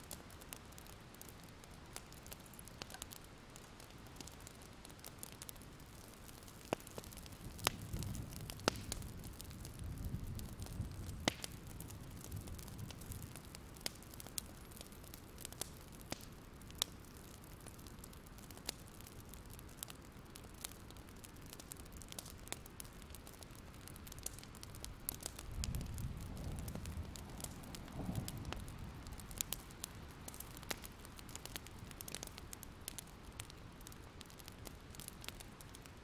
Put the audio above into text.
(no speech)